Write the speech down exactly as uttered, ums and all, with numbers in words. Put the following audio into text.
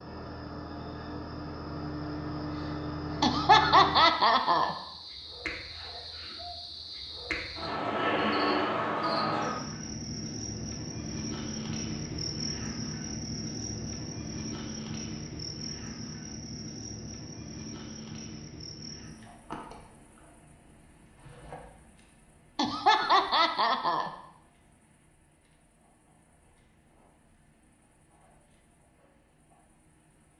(no speech)